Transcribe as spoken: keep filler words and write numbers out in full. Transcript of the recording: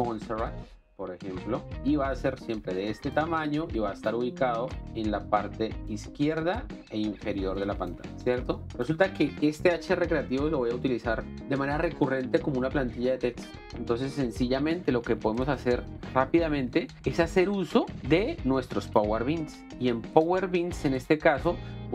Montserrat, por ejemplo, y va a ser siempre de este tamaño y va a estar ubicado en la parte izquierda e inferior de la pantalla, ¿cierto? Resulta que este H recreativo lo voy a utilizar de manera recurrente como una plantilla de texto. Entonces sencillamente lo que podemos hacer rápidamente es hacer uso de nuestros Power Bins, y en Power Bins en este caso